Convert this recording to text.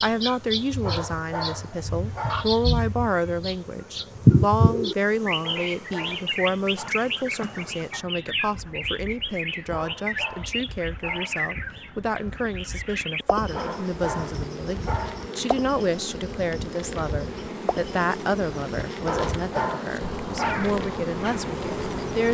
I have not their usual design in this epistle, nor will I borrow their language. Long, very long may it be before a most dreadful circumstance shall make it possible for any pen to draw a just and true character of yourself without incurring the suspicion of flattery in the bosoms of a malignant. She did not wish to declare to this lover that other lover was as nothing to her, was more wicked and less wicked. There is